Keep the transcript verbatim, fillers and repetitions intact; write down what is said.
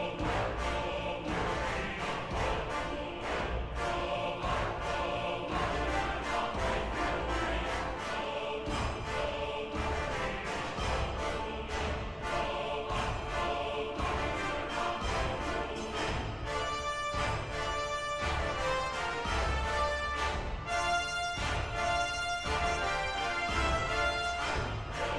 (no speech)